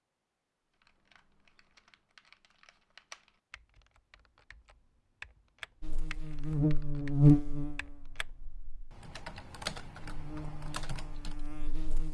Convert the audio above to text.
(no speech)